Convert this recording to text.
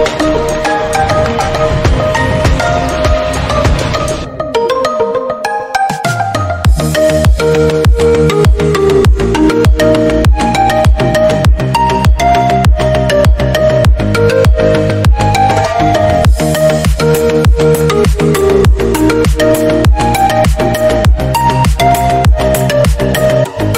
(no speech)